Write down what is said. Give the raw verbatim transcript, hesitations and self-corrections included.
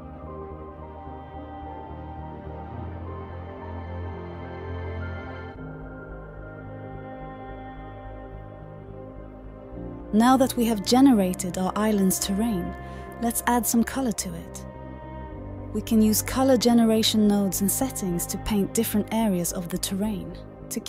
Now that we have generated our island's terrain, let's add some color to it. We can use color generation nodes and settings to paint different areas of the terrain. To